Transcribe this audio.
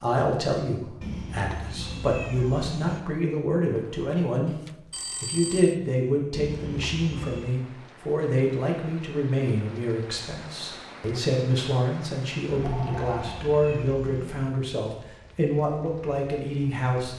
I'll tell you, Agnes, but you must not breathe a word of it to anyone. If you did, they would take the machine from me, for they'd like me to remain a mere expense," said Miss Lawrence, and she opened the glass door. Mildred found herself in what looked like an eating house